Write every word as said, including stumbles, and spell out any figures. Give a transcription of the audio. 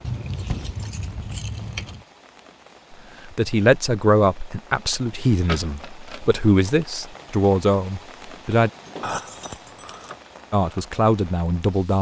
that he lets her grow up in absolute heathenism. But who is this? Towards home. But I... Art was clouded now and doubled down.